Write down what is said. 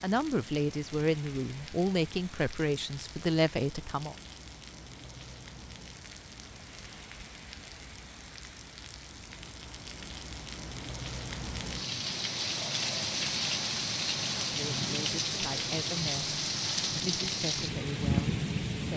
A number of ladies were in the room, all making preparations for the levee to come on. Those ladies that I ever met, Mrs. Fetter very well,